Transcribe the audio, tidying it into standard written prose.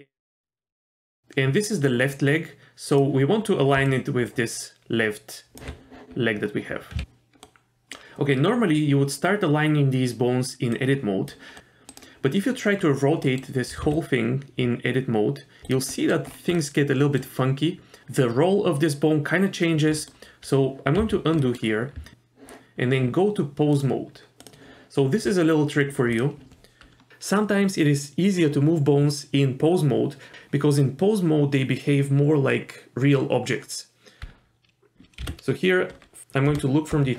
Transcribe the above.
And this is the left leg. So we want to align it with this left leg that we have. Okay, normally you would start aligning these bones in edit mode. But if you try to rotate this whole thing in edit mode, you'll see that things get a little bit funky. The roll of this bone kind of changes. So I'm going to undo here and then go to pose mode. So this is a little trick for you. Sometimes it is easier to move bones in pose mode because in pose mode they behave more like real objects. So here I'm going to look from the